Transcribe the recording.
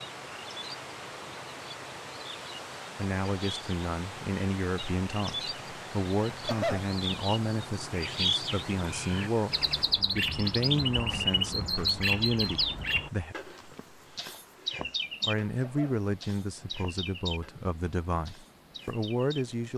analogous to none in any European tongue. A word comprehending all manifestations of the unseen world, yet conveying no sense of personal unity. The are in every religion the supposed abode of the divine. For a word is usually